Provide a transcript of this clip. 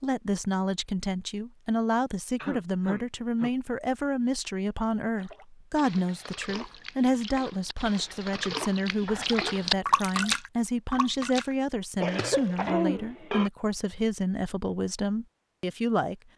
Let this knowledge content you, and allow the secret of the murder to remain forever a mystery upon earth. God knows the truth, and has doubtless punished the wretched sinner who was guilty of that crime, as he punishes every other sinner sooner or later, in the course of his ineffable wisdom. If you like,